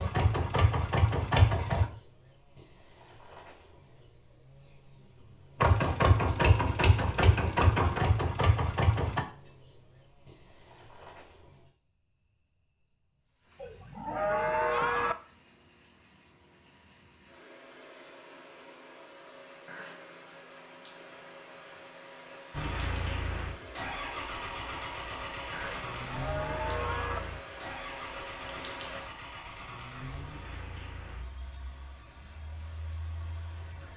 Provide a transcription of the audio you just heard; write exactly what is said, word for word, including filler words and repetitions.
(no speech)